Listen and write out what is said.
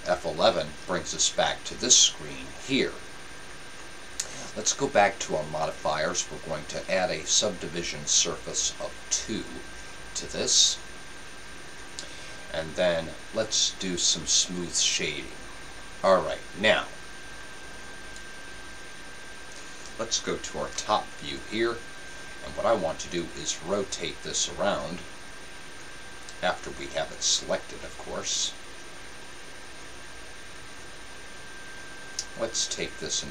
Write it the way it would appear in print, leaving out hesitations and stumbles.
F11 brings us back to this screen here. Let's go back to our modifiers. We're going to add a subdivision surface of 2 to this. And then let's do some smooth shading. Alright, now let's go to our top view here. And what I want to do is rotate this around after we have it selected, of course. Let's take this and